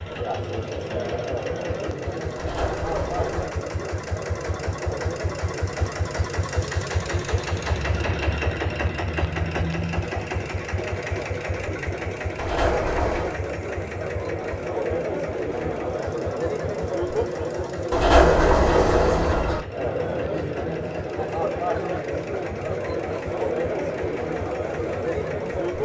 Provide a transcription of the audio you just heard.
(no speech)